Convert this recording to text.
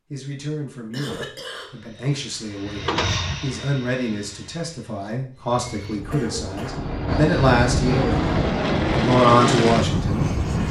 His return from Europe had been anxiously awaited, his unreadiness to testify caustically criticized. Then at last he had gone on to Washington,